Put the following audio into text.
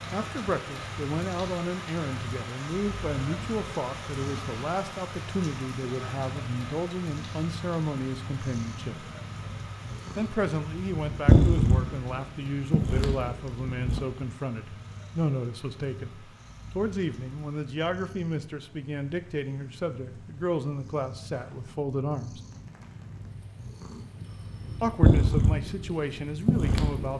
After breakfast, they went out on an errand together, moved by a mutual thought that it was the last opportunity they would have of indulging in unceremonious companionship. Then presently he went back to his work and laughed the usual bitter laugh of a man so confronted. No notice was taken. Towards evening, when the geography mistress began dictating her subject, the girls in the class sat with folded arms. Awkwardness of my situation has really come about